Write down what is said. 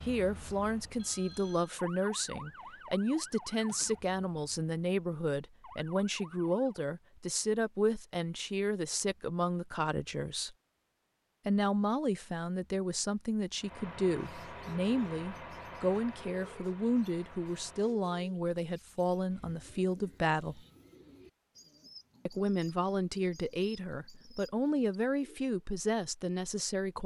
Here, Florence conceived a love for nursing and used to tend sick animals in the neighborhood, and when she grew older, to sit up with and cheer the sick among the cottagers. And now Molly found that there was something that she could do, namely, go and care for the wounded who were still lying where they had fallen on the field of battle. Women volunteered to aid her, but only a very few possessed the necessary qualities.